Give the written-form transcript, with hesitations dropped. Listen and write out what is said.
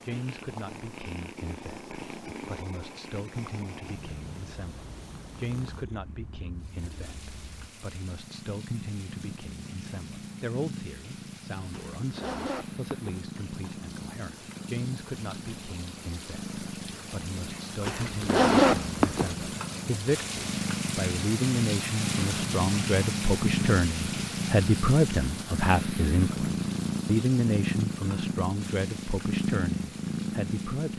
James could not be king in effect, but he must still continue to be king in symbol. James could not be king in effect, but he must still continue to be king in symbol. Their old theory, sound or unsound, was at least complete and coherent. James could not be king in effect, but he must still continue to be king in symbol. His victory, by relieving the nation from a strong dread of popish tyranny, had deprived him of half his influence. Leaving the nation from a strong dread of popish tyranny had deprived